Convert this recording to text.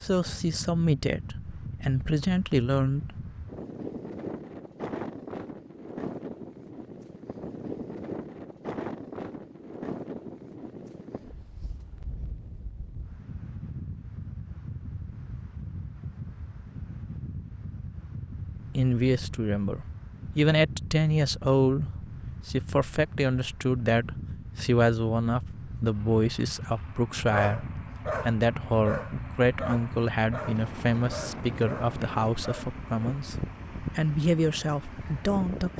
So she submitted and presently learned envious to remember. Even at 10 years old, she perfectly understood that she was one of the voices of Brookshire and that her great uncle had been a famous Speaker of the House of Commons. And behave yourself. Don't talk